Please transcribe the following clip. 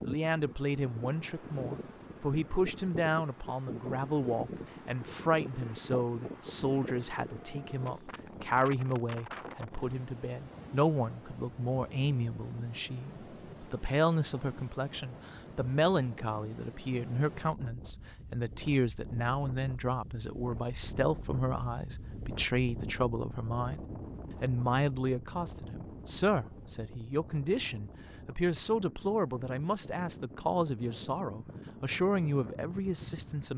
Leander played him one trick more, for he pushed him down upon the gravel walk, and frightened him so that the soldiers had to take him up, carry him away, and put him to bed. No one could look more amiable than she. The paleness of her complexion, the melancholy that appeared in her countenance, and the tears that now and then dropped, as it were by stealth, from her eyes, betrayed the trouble of her mind, and mildly accosted him. "Sir," said he, "your condition appears so deplorable that I must ask the cause of your sorrow, assuring you of every assistance